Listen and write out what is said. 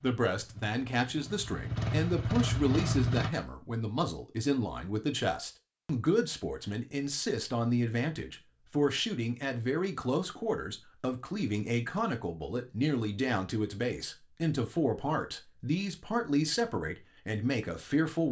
The breast then catches the string, and the push releases the hammer when the muzzle is in line with the chest. Good sportsmen insist on the advantage, for shooting at very close quarters, of cleaving a conical bullet nearly down to its base, into 4 parts. These partly separate and make a fearful